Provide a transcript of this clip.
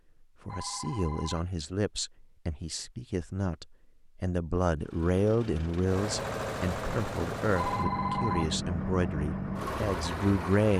For a seal is on his lips, and he speaketh not, and the blood railed in rills, and purpled earth with curious embroidery. Heads grew gray,